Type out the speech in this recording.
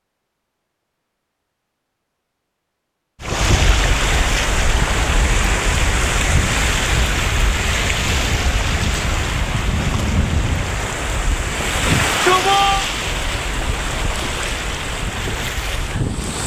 (no speech)